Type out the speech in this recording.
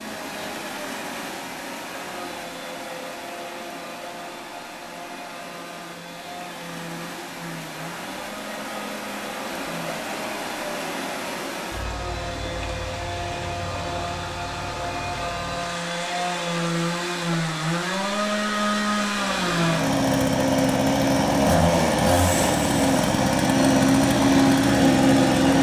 (no speech)